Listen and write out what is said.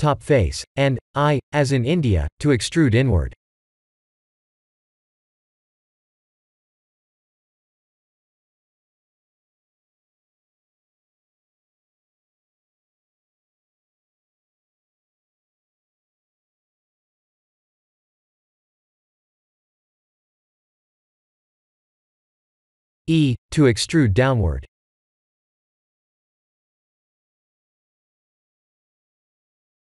top face, and I, as in India, to extrude inward. E, to extrude downward.